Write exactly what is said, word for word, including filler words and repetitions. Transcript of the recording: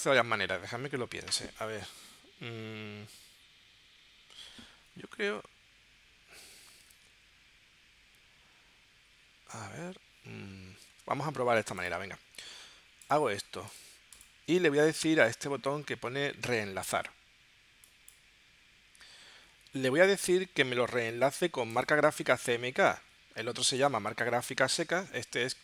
De varias maneras, dejadme que lo piense. A ver. Mmm, yo creo... A ver... Mmm, vamos a probar de esta manera, venga. Hago esto. Y le voy a decir a este botón que pone reenlazar. Le voy a decir que me lo reenlace con marca gráfica C M K. El otro se llama marca gráfica seca. Este es